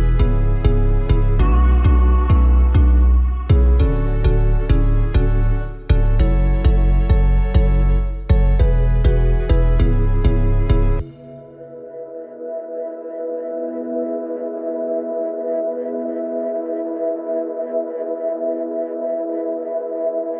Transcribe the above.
(no speech)